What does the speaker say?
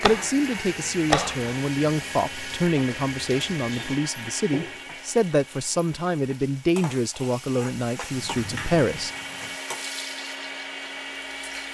But it seemed to take a serious turn when the young fop, turning the conversation on the police of the city, said that for some time it had been dangerous to walk alone at night through the streets of Paris.